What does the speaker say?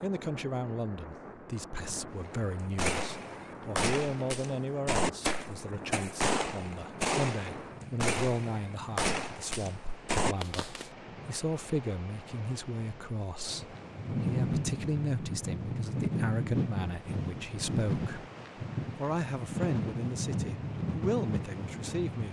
In the country around London, these pests were very numerous. Or here more than anywhere else was there a chance of plunder. One day, when he was well nigh in the heart of the swamp of Lambeth, he saw a figure making his way across. He had particularly noticed him because of the arrogant manner in which he spoke. For I have a friend within the city who will, methinks, receive me